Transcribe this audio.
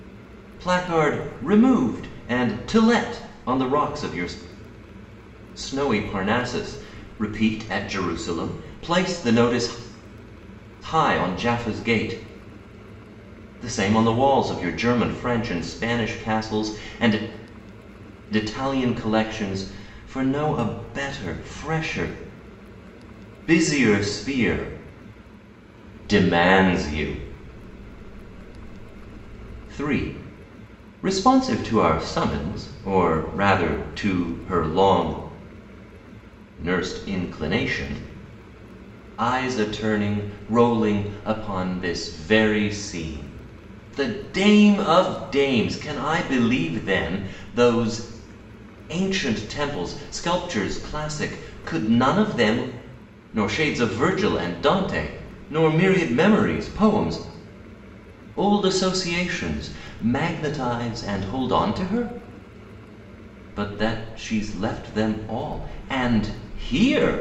Placard removed and to let on the rocks of your snowy Parnassus. Repeat at Jerusalem. Place the notice high on Jaffa's gate. The same on the walls of your German, French, and Spanish castles and Italian collections, for know a better, fresher, busier sphere demands you. 3. Responsive to our summons, or rather to her long nursed inclination, eyes a-turning, rolling upon this very scene. The dame of dames, can I believe then those ancient temples, sculptures classic, could none of them, nor shades of Virgil and Dante, nor myriad memories, poems, old associations, magnetize and hold on to her? But that she's left them all, and here